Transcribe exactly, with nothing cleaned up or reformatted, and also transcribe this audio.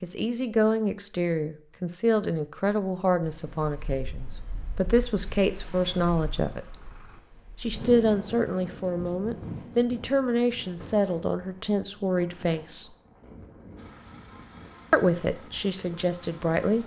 its easy-going exterior concealed an incredible hardness upon occasions. But this was Kate's first knowledge of it. She stood uncertainly for a moment, then determination settled on her tense, worried face. "Start with it," she suggested brightly.